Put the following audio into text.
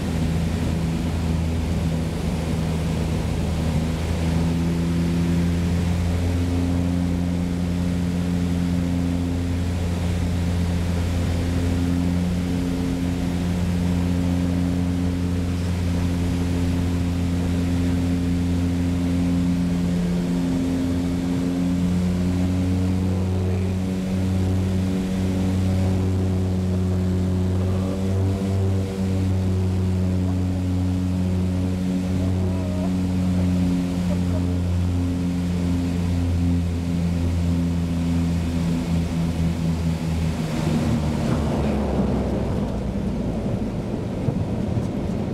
(no speech)